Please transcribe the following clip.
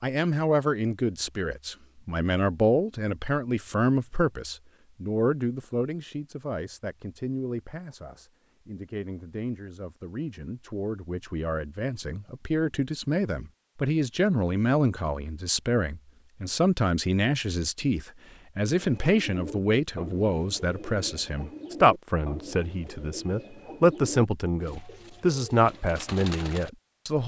I am, however, in good spirits. My men are bold and apparently firm of purpose, nor do the floating sheets of ice that continually pass us, indicating the dangers of the region toward which we are advancing, appear to dismay them. But he is generally melancholy and despairing, and sometimes he gnashes his teeth, as if impatient of the weight of woes that oppresses him. "Stop, friend," said he to the smith. "Let the simpleton go. This is not past mending yet." The